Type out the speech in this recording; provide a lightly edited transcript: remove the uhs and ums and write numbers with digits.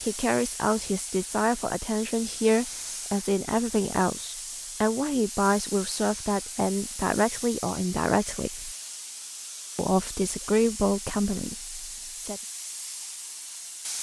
He carries out his desire for attention here as in everything else, and what he buys will serve that end directly or indirectly. Of disagreeable company.